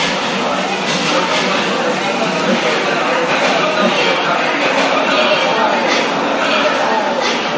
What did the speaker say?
(no speech)